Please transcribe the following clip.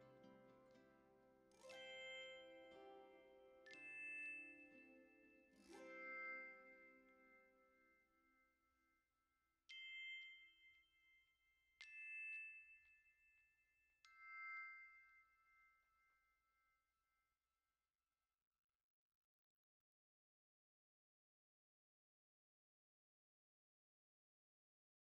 (no speech)